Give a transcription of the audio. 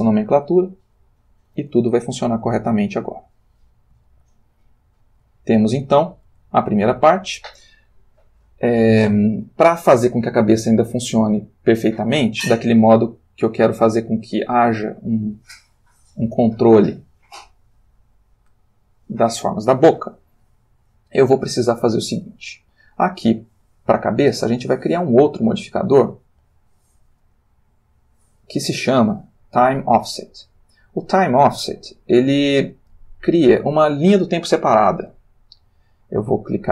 essa nomenclatura e tudo vai funcionar corretamente agora. Temos então a primeira parte. Para fazer com que a cabeça ainda funcione perfeitamente, daquele modo que eu quero fazer com que haja um controle das formas da boca, eu vou precisar fazer o seguinte. Aqui, para a cabeça, a gente vai criar um outro modificador que se chama Time Offset. O Time Offset, ele cria uma linha do tempo separada. Eu vou clicar